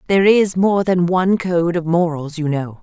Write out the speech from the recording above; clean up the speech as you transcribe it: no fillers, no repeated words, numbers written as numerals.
There is more than one code of morals, you know.